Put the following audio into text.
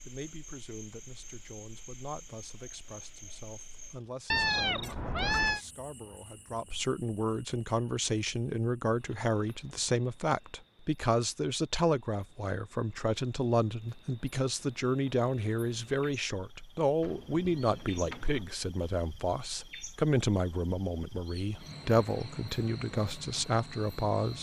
It may be presumed that Mr. Jones would not thus have expressed himself unless his friend, Augustus Scarborough, had dropped certain words in conversation in regard to Harry to the same effect. Because there's a telegraph wire from Tretton to London, and because the journey down here is very short. "Oh, we need not be like pigs," said Madame Voss. "Come into my room a moment, Marie." "Devil," continued Augustus after a pause.